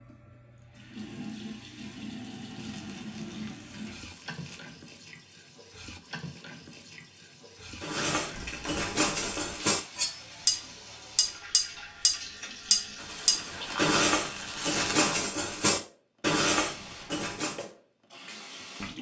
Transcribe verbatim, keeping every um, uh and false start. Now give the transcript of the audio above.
(no speech)